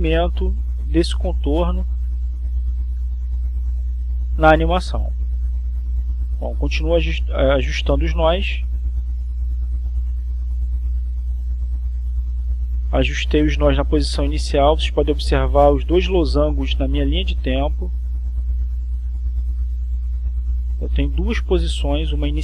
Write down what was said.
movimento desse contorno na animação. Bom, continuo ajustando os nós. Ajustei os nós na posição inicial. Vocês podem observar os dois losangos na minha linha de tempo. Eu tenho duas posições, uma inicial